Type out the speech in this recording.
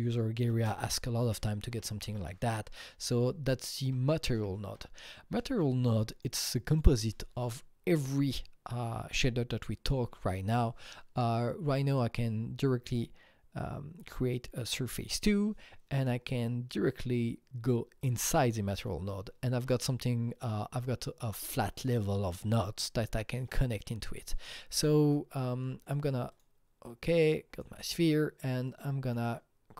user area asks a lot of time to get something like that. So that's the material node. Material node, it's a composite of every shader that we talk right now. Right now I can directly create a surface 2, and I can directly go inside the material node, and I've got something, I've got a flat level of nodes that I can connect into it. So I'm gonna, okay, got my sphere, and I'm gonna